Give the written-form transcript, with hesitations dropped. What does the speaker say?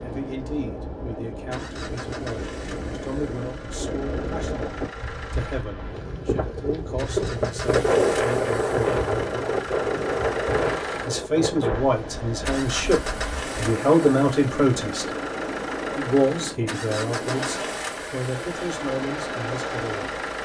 Heavy indeed with the account of Peter Boyd, which Donald Willock swore passionately to heaven should at all costs be saved. His face was white and his hands shook as he held them out in protest. It was, he declared afterwards, one of the bitterest moments in his career.